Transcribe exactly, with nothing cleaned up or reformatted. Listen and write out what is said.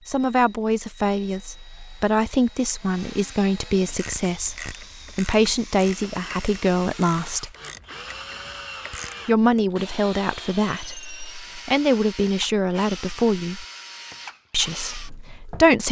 Some of our boys are failures, but I think this one is going to be a success, and Patient Daisy a happy girl at last. Your money would have held out for that, and there would have been a surer ladder before you. Don't